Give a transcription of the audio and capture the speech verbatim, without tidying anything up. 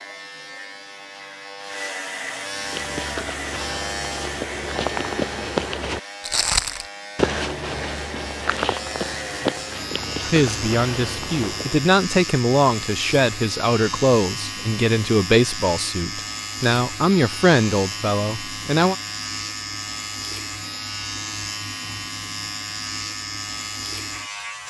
It is beyond dispute. It did not take him long to shed his outer clothes and get into a baseball suit. Now, I'm your friend, old fellow, and I want...